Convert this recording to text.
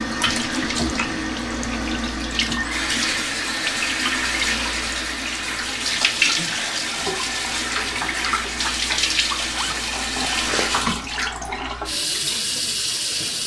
(no speech)